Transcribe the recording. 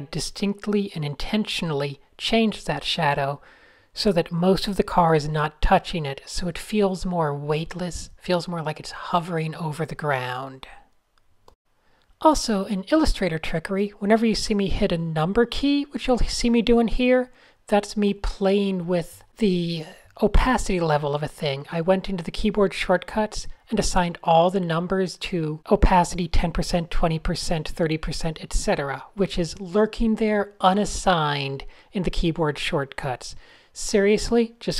distinctly and intentionally changed that shadow so that most of the car is not touching it, so it feels more weightless, feels more like it's hovering over the ground. Also, in Illustrator trickery, whenever you see me hit a number key, which you'll see me doing here, that's me playing with the opacity level of a thing. I went into the keyboard shortcuts and assigned all the numbers to opacity 10%, 20%, 30%, etc., which is lurking there unassigned in the keyboard shortcuts. Seriously, just